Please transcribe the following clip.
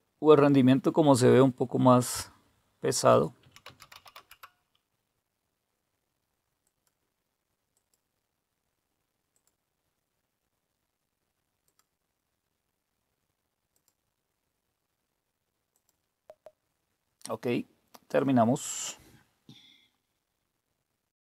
o el rendimiento como se ve un poco más pesado. Ok, terminamos.